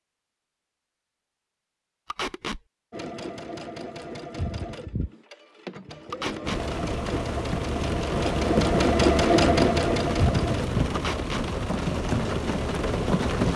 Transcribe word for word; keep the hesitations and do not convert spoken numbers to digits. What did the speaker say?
(no speech)